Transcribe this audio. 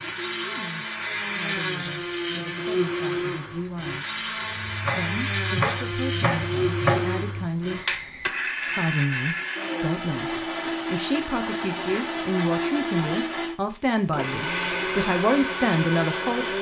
Pardon me, don't know. If she prosecutes you and you are true to me, I'll stand by you. But I won't stand another false